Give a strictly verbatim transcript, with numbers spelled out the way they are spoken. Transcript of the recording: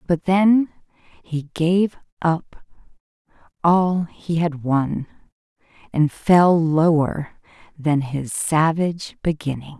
But then he gave up all he had won and fell lower than his savage beginning.